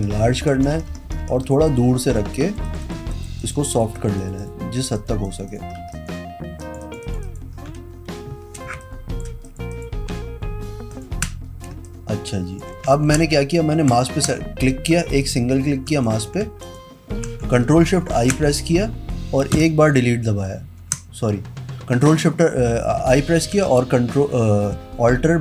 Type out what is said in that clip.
Large करना है और थोड़ा दूर से रख के इसको सॉफ्ट कर लेना है जिस हद तक हो सके। अच्छा जी, अब मैंने क्या किया, मैंने माउस पे क्लिक किया, एक सिंगल क्लिक किया माउस पे, कंट्रोल शिफ्ट आई प्रेस किया और एक बार डिलीट दबाया, सॉरी कंट्रोल शिफ्ट आई प्रेस किया और ऑल्टर